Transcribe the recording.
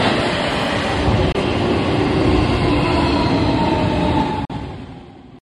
(no speech)